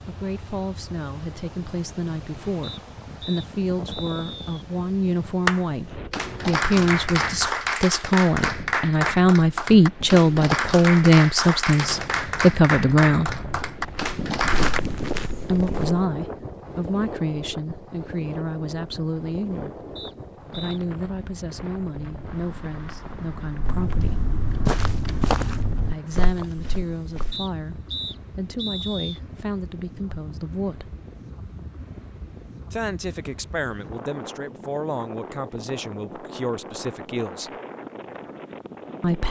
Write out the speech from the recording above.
A great fall of snow had taken place the night before, and the fields were of one uniform white. The appearance was discolored, and I found my feet chilled by the cold, damp substance that covered the ground. And what was I? Of my creation and Creator I was absolutely ignorant, but I knew that I possessed no money, no friends, no kind of property. I examined the materials of the fire, and to my joy found it to be composed of wood. Scientific experiment will demonstrate before long what composition will cure specific ills. My